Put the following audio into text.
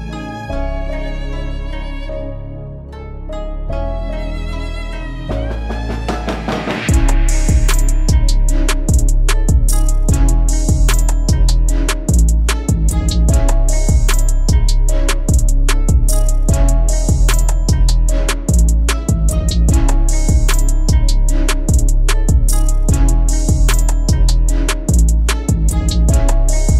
(no speech)